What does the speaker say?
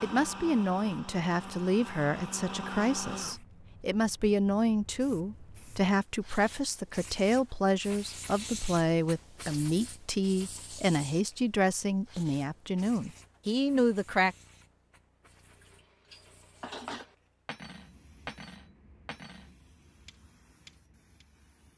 It must be annoying to have to leave her at such a crisis. It must be annoying, too, to have to preface the curtailed pleasures of the play with a meat tea and a hasty dressing in the afternoon. He knew the crack.